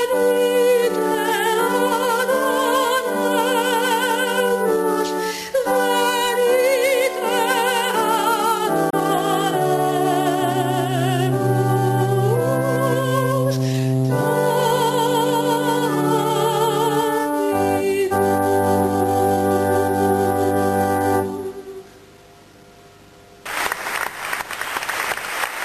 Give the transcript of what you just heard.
(no speech)